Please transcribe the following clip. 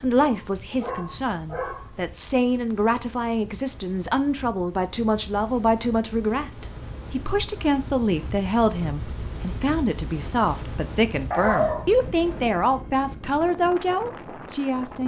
and life was his concern, that sane and gratifying existence untroubled by too much love or by too much regret. He pushed against the leaf that held him, and found it to be soft, but thick and firm. "You think they are all fast colors, Ojo?" she asked him.